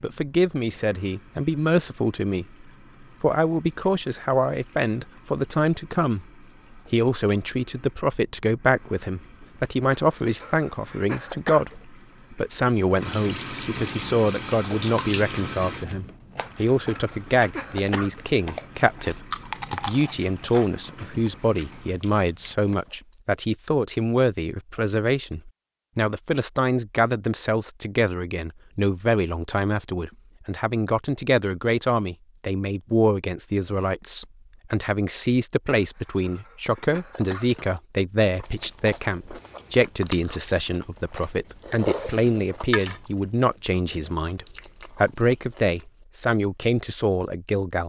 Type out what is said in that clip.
But forgive me, said he, and be merciful to me, for I will be cautious how I offend for the time to come. He also entreated the prophet to go back with him, that he might offer his thank offerings to God. But Samuel went home, because he saw that God would not be reconciled to him. He also took Agag, the enemy's king, captive, the beauty and tallness of whose body he admired so much, that he thought him worthy of preservation. Now the Philistines gathered themselves together again no very long time afterward, and having gotten together a great army, they made war against the Israelites. And having seized the place between Shochoh and Azekah, they there pitched their camp, rejected the intercession of the prophet, and it plainly appeared he would not change his mind. At break of day, Samuel came to Saul at Gilgal.